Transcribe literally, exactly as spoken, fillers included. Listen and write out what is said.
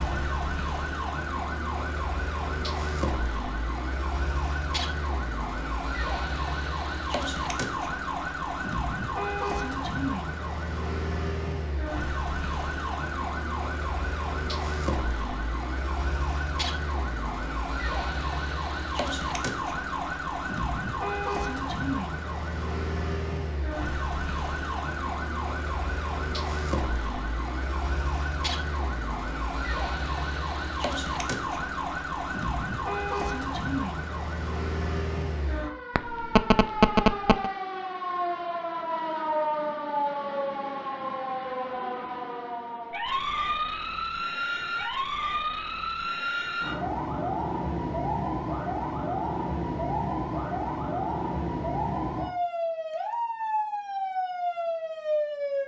(no speech)